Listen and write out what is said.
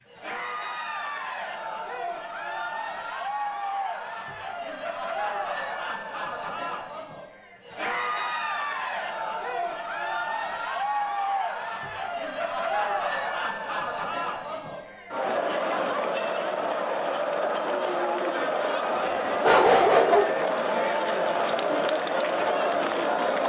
(no speech)